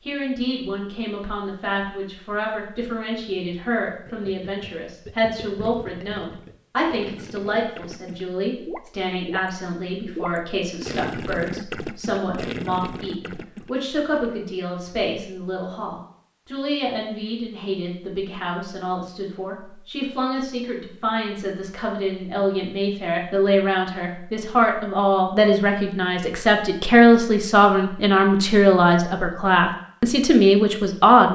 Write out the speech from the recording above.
Here indeed one came upon the fact which forever differentiated her from the adventuress. Had Sir Wilfrid known? "I think it's delightful," said Julie, standing absently before a case of stuffed birds, somewhat moth eaten, which took up a good deal of space in the little hall. Julia envied and hated the big house and all it stood for. She flung a secret defiance at this coveted and elegant Mayfair that lay round her, this heart of all that is recognized, accepted, carelessly sovereign in our materialized upper class. "Fancy to me," which was odd,